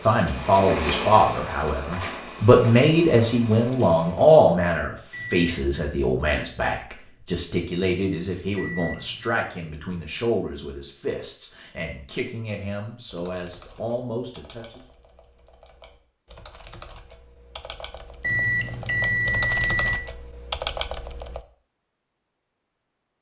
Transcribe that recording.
Simon followed his father, however, but made, as he went along, all manner of faces at the old man's back, gesticulated as if he were going to strike him between the shoulders with his fists, and kicking at him so as almost to touch his...